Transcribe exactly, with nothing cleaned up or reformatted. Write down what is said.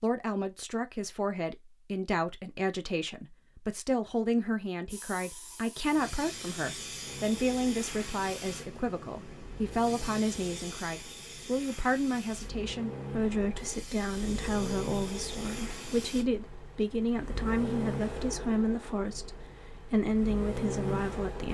Lord Elmwood struck his forehead in doubt and agitation, but still holding her hand, he cried, "I cannot part from her." Then, feeling this reply as equivocal, he fell upon his knees and cried, "Will you pardon my hesitation?" Urge to sit down and tell her all his story, which he did, beginning at the time he had left his home in the forest, and ending with his arrival at the